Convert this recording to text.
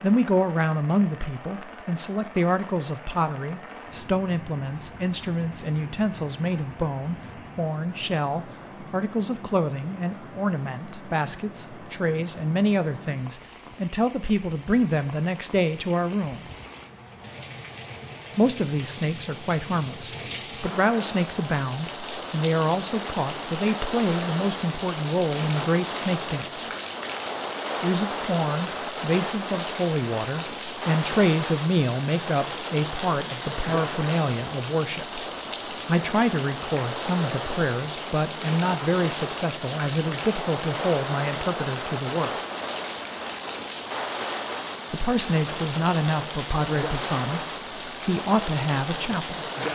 Then we go around among the people and select the articles of pottery, stone implements, instruments, and utensils made of bone, horn, shell, articles of clothing and ornament, baskets, trays, and many other things, and tell the people to bring them the next day to our room. Most of these snakes are quite harmless, but rattlesnakes abound, and they are also caught, for they play the most important role in the great snake dance. Ears of corn, vases of holy water, and trays of meal make up a part of the paraphernalia of worship. I try to record some of the prayers, but am not very successful as it is difficult to hold my interpreter to the work. The parsonage was not enough for Padre Passanha. He ought to have a chapel.